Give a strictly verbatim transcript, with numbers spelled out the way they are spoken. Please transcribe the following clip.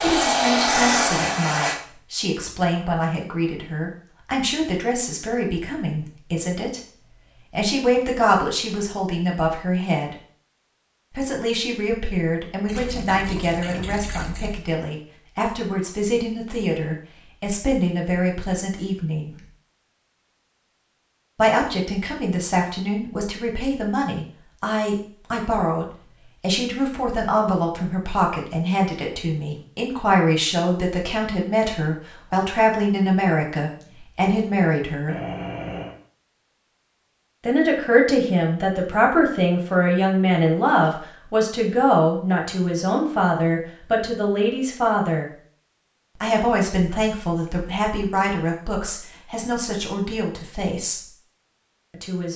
"Missus Range's sick, Ma," she explained when I had greeted her. "I'm sure the dress is very becoming, isn't it?" And she waved the goblet she was holding above her head. Presently she reappeared, and we went to dine together at a restaurant in Piccadilly, afterwards visiting a theatre and spending a very pleasant evening. My object in coming this afternoon was to repay the money I I borrowed," and she drew forth an envelope from her pocket and handed it to me. Inquiries showed that the Count had met her while travelling in America, and had married her. Then it occurred to him that the proper thing for a young man in love was to go, not to his own father, but to the lady's father. I have always been thankful that the happy writer of books has no such ordeal to face. To his